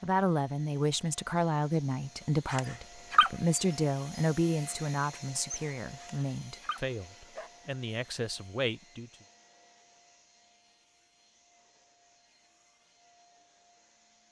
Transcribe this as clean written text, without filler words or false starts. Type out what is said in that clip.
About 11, they wished Mr. Carlyle good night and departed, but Mr. Dill, in obedience to a nod from his superior, remained. Failed, and the excess of weight due to...